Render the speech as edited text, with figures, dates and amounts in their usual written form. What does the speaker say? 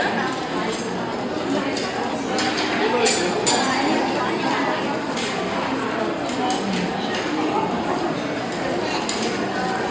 (no speech)